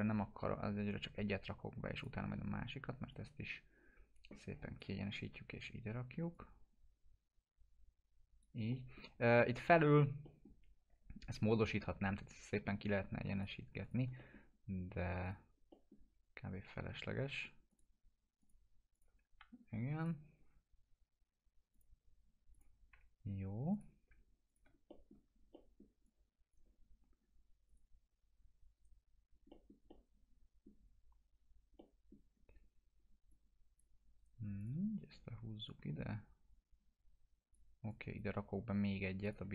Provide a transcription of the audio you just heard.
Nem akar, az egyre csak egyet rakok be, és utána majd a másikat, mert ezt is szépen kiegyenesítjük és ide rakjuk. Így. Itt felül ezt módosíthatnám, tehát szépen ki lehetne egyenesítgetni, de kb. Felesleges. Igen. Jó. Ezt lehúzzuk ide. Oké, ide rakok be még egyet a